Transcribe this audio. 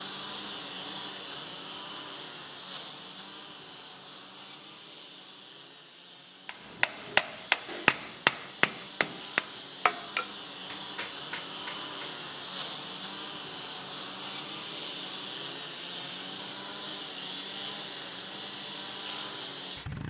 (no speech)